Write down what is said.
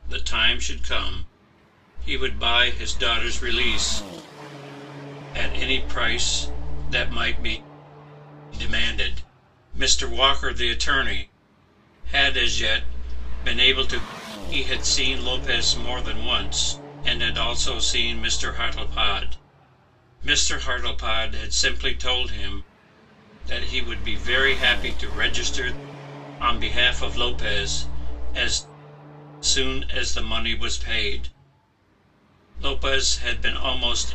the time should come, he would buy his daughter's release at any price that might be demanded. Mr. Walker, the attorney, had as yet been able to. He had seen Lopez more than once, and had also seen Mr. Hartelpod. Mr. Hartelpod had simply told him that he would be very happy to register on behalf of Lopez as soon as the money was paid. Lopez had been almost